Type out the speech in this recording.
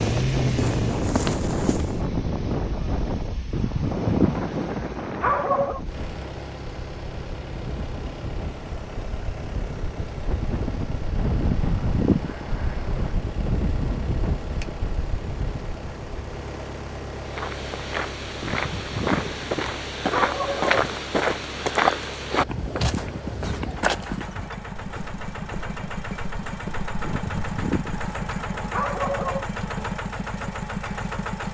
(no speech)